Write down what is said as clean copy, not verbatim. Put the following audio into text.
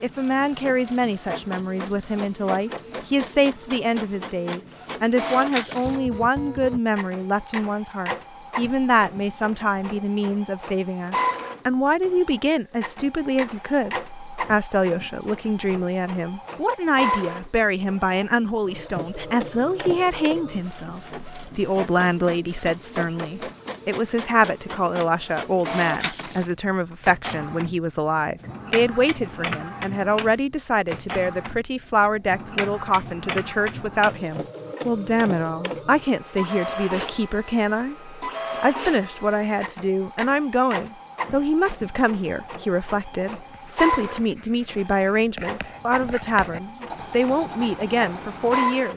If a man carries many such memories with him into life, he is safe to the end of his days, and if one has only one good memory left in one's heart, even that may sometime be the means of saving us. "And why did you begin as stupidly as you could?" asked Alyosha, looking dreamily at him. "What an idea! Bury him by an unholy stone, as though he had hanged himself," the old landlady said sternly. It was his habit to call Elisha "old man," as a term of affection, when he was alive. They had waited for him, and had already decided to bear the pretty flower-decked little coffin to the church without him. "Well, damn it all, I can't stay here to be the keeper, can I? I've finished what I had to do, and I'm going." Though he must have come here, he reflected, simply to meet Dmitri by arrangement, out of the tavern, they won't meet again for 40 years.